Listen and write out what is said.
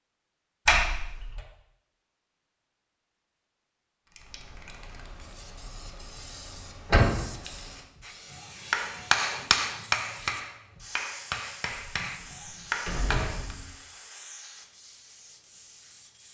(no speech)